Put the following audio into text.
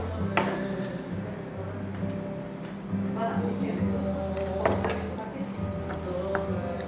(no speech)